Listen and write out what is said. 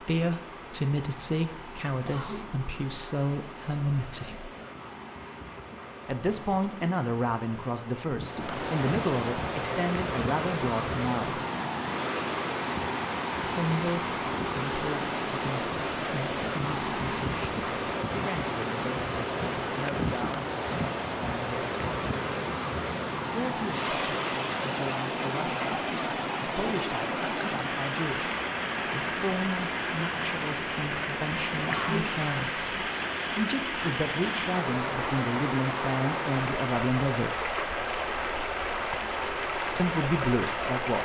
Fear, timidity, cowardice, and pusillanimity. At this point, another ravine crossed the first. In the middle of it, extended a rather broad canal. Humble, simple, submissive, and ostentatious. He ran to the middle of the field, never down to strike the sun of his forehead. There are few of his characters are German or Russian. The Polish types, some are Jewish. Informal, natural, unconventional, who cares? Egypt is that rich ravine between the Libyan sands and the Arabian desert. And would be blue, like what?